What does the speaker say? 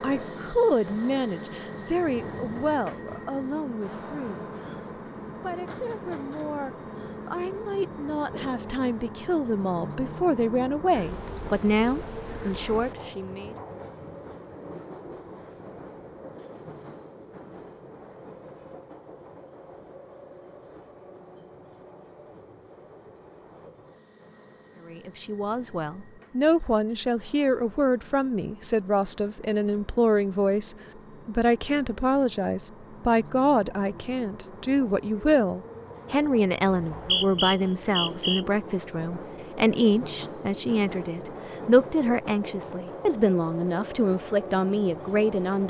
I could manage very well alone with 3. But if there were more, I might not have time to kill them all before they ran away. What now? In short, she made... if she was well. No one shall hear a word from me, said Rostov in an imploring voice. But I can't apologize. By God, I can't. Do what you will. Henry and Eleanor were by themselves in the breakfast room, and each, as she entered it, looked at her anxiously. It has been long enough to inflict on me a great and undeserved